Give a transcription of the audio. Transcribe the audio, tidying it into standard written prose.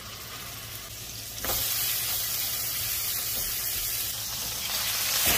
(no speech)